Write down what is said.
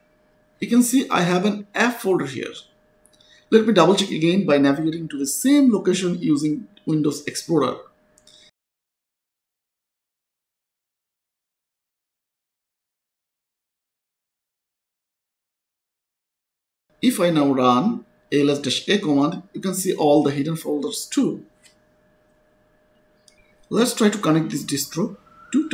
You can see I have an F folder here. Let me double check again by navigating to the same location using Windows Explorer. If I now run ls-a command, you can see all the hidden folders too. Let's try to connect this distro